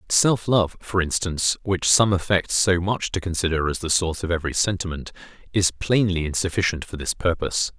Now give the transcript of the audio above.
Self-love, for instance, which some affect so much to consider as the source of every sentiment, is plainly insufficient for this purpose.